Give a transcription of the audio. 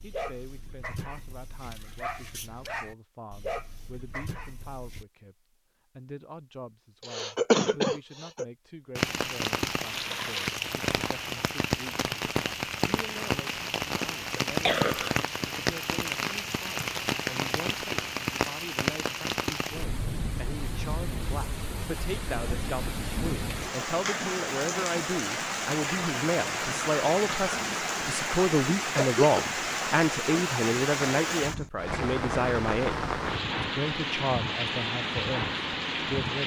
Each day we spent a part of our time in what we could now call the farm, where the beasts and fowls were kept, and did odd jobs as well, so that we should not make too great a share of the stuff before, But take thou this Dalmatic wound, and tell the king that wherever I be, I will be his man, to slay all oppressors, to succour the weak and the wrong, and to aid him in whatever knightly enterprise he may desire my aid. Greater charm as thou hast for earth,